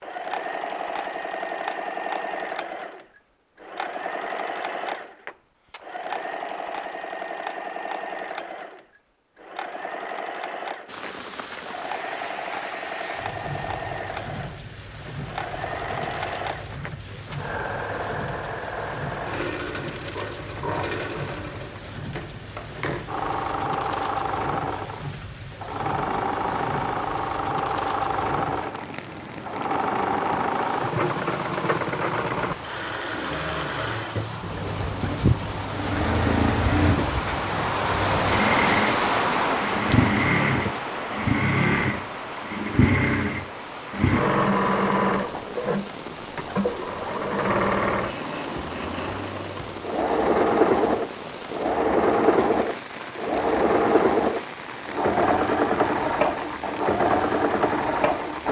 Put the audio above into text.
(no speech)